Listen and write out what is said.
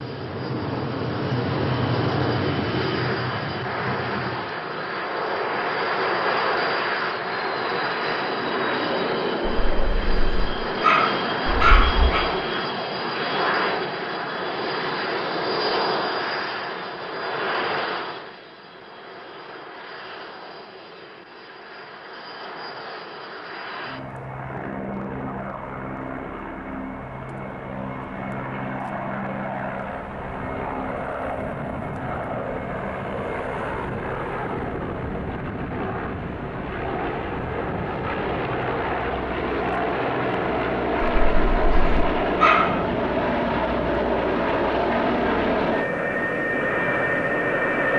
(no speech)